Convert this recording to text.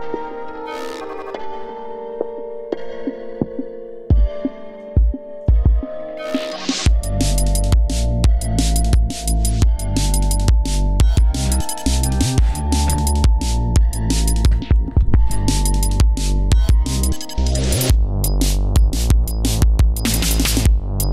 (no speech)